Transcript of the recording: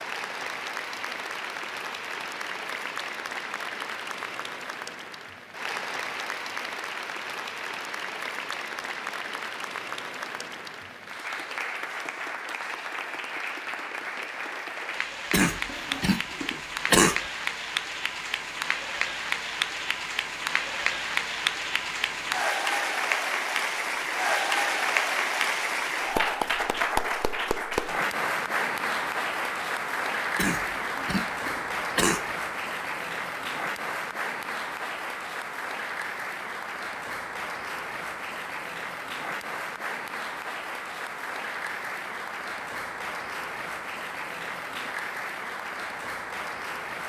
(no speech)